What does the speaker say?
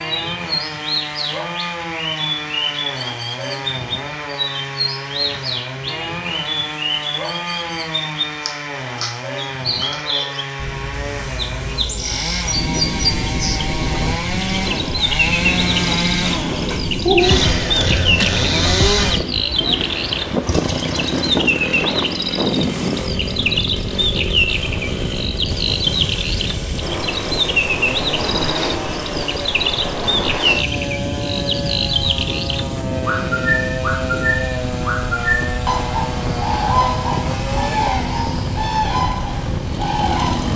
(no speech)